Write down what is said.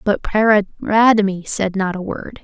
But Paridamie said not a word.